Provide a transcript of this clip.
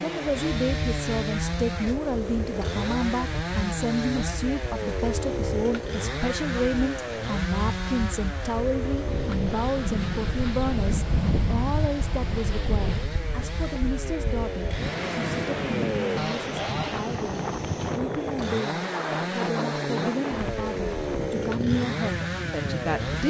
Then Ghazal bade his servants take Nur al-Din to the Hammam bath and send him a suit of the best of his own, with special raiment and napkins and towelry and bowls and perfume burners and all else that was required. As for the minister's daughter, she set up to make her wishes entire vain, weeping and wailing, for they had forbidden her father to come near her.